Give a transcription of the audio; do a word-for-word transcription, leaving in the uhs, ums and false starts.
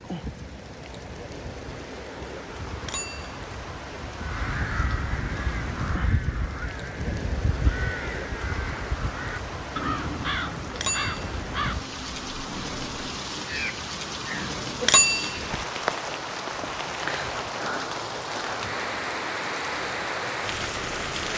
(no speech)